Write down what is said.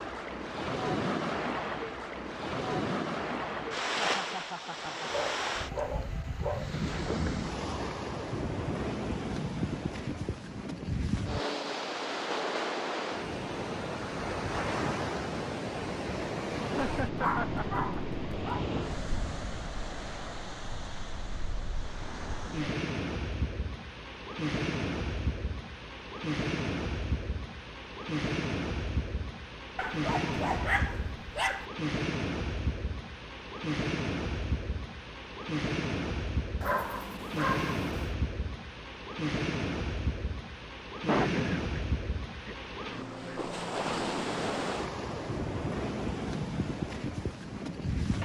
(no speech)